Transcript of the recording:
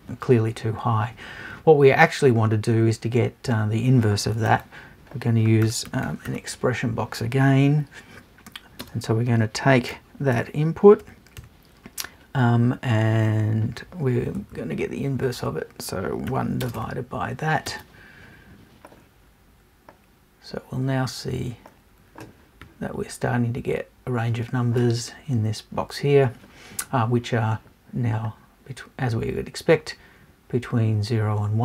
clearly too high. What we actually want to do is to get the inverse of that. We're going to use an expression box again, and so we're going to take that input and we're going to get the inverse of it, so 1 divided by that. So we'll now see that we're starting to get a range of numbers in this box here, which are now, as we would expect, between 0 and 1.